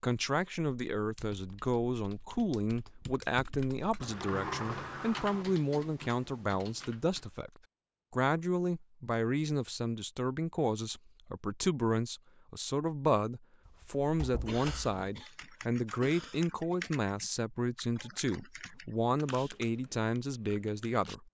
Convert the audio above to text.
Contraction of the Earth as it goes on cooling would act in the opposite direction and probably more than counterbalance the dust effect. Gradually, by reason of some disturbing causes, a protuberance, a sort of bud, forms at one side, and the great inchoate mass separates into two, one about 80 times as big as the other.